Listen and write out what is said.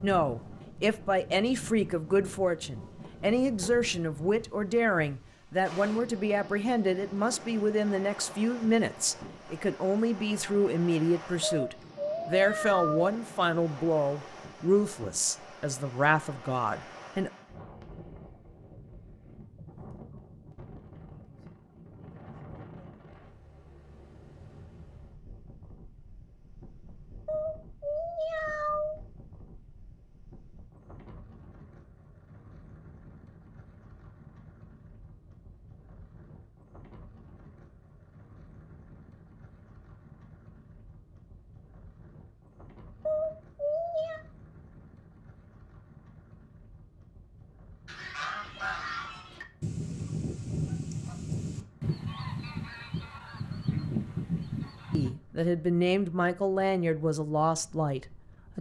No, if by any freak of good fortune, any exertion of wit or daring, that one were to be apprehended, it must be within the next few minutes. It could only be through immediate pursuit. There fell one final blow, ruthless as the wrath of God. And that had been named Michael Lanyard was a lost light.